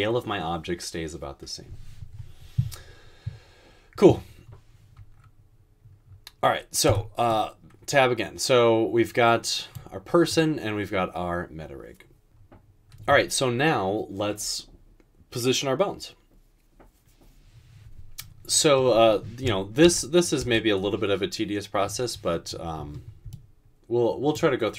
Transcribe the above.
scale of my object stays about the same. Cool. All right, so tab again. So we've got our person and we've got our meta rig. All right, so now let's position our bones. So you know, this is maybe a little bit of a tedious process, but we'll try to go through